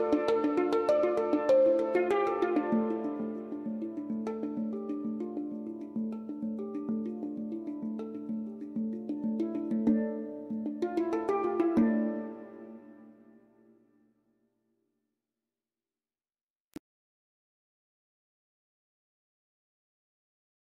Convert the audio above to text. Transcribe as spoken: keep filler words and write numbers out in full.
(no speech)